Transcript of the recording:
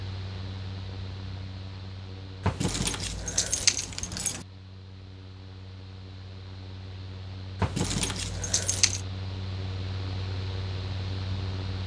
(no speech)